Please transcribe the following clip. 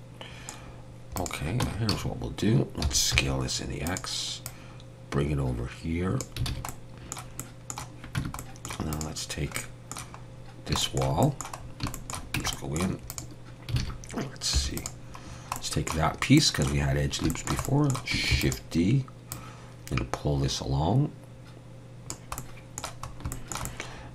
Okay, here's what we'll do. Let's scale this in the X, bring it over here. Now let's take this wall, let's go in, let's see, let's take that piece because we had edge loops before, Shift D, and pull this along.